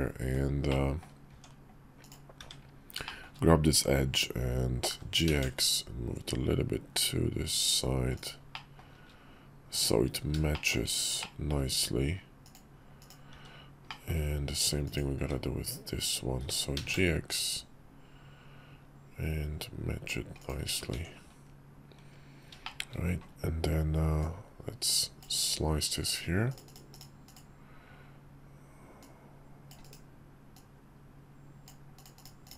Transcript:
and grab this edge and GX and move it a little bit to this side so it matches nicely. And the same thing we gotta do with this one, so GX and match it nicely. Right, and then let's slice this here.